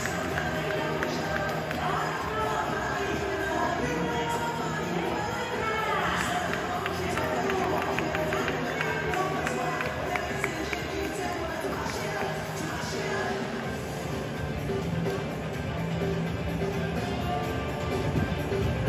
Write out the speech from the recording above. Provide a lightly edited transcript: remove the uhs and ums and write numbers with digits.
(no speech)